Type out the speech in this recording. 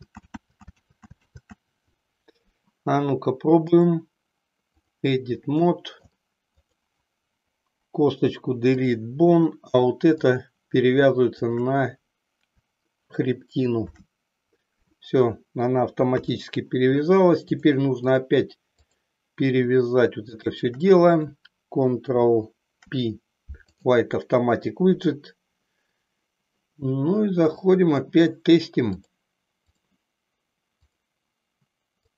А ну-ка пробуем. Edit Mode. Косточку Delete Bone. А вот это перевязывается на хребтину. Все, она автоматически перевязалась. Теперь нужно опять перевязать вот это все дело. Ctrl-P. Light Automatic Widget. Ну и заходим, опять тестим.